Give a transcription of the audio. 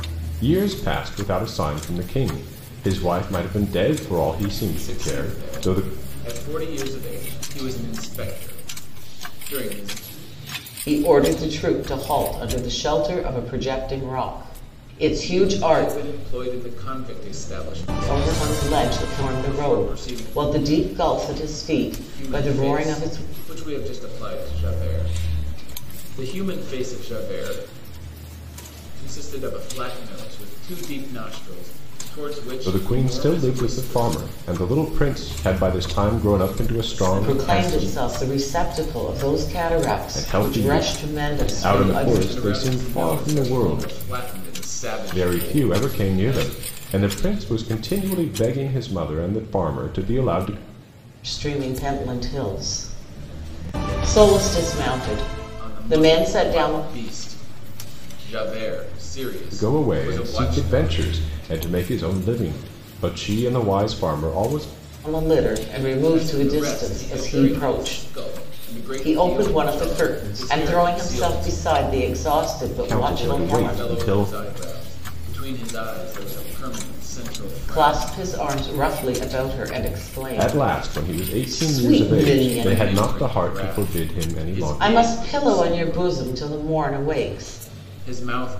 Years passed without a sign from the king. His wife might have been dead for all he seemed to care, though At 40 years of age, he was an inspector. During his... He ordered the troop to halt under the shelter of a projecting rock. Its huge arc employed in the convict establishment overhung the ledge that formed the road, while the deep gulf at his feet, by the roaring of its... which we have just applied to Javert. The human face of Javert consisted of a flat nose with 2 deep nostrils, towards which... So the queen still lived with the farmer, and the little prince had by this time grown up into a strong... proclaimed itself the receptacle of those cataracts which wrenched tremendous... Out in the forest they seemed far from the world. Very few ever came near them, and the prince was continually begging his mother and the farmer to be allowed to... Streaming Pentland hills. Solus dismounted. The men sat down... Beast. Javert, serious, to go away and seek adventures, and to make his own living. But she and the wise farmer always... on a litter and removed to a distance as he approached. He opened one of the curtains, and throwing himself beside the exhausted but watchful Helen, clasped his arms roughly about her and exclaimed, at last, when he was 18 years of age, they had not the heart to forbid him any longer. I must pillow on your bosom till the morn awakes. His mouth